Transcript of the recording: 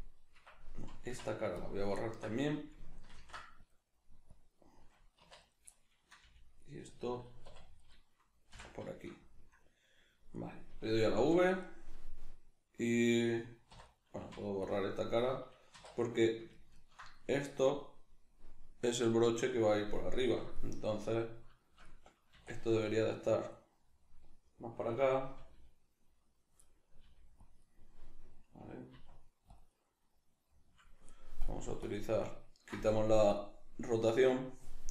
Esta cara la voy a borrar también. Y esto por aquí. Vale, le doy a la V. Y bueno, puedo borrar esta cara porque esto es el broche que va a ir por arriba. Entonces esto debería de estar más para acá. Vale. Vamos a utilizar, quitamos la rotación